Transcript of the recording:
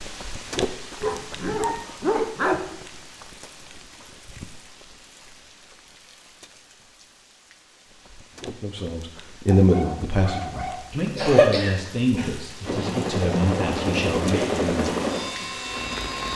themselves in the middle of the passageway. To make the water less dangerous, it is good to have an attachment shower.